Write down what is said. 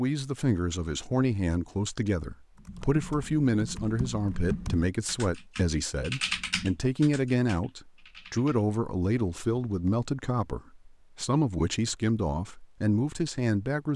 Squeeze the fingers of his horny hand close together. Put it for a few minutes under his armpit to make it sweat, as he said, and taking it again out, drew it over a ladle filled with melted copper, some of which he skimmed off, and moved his hand backwards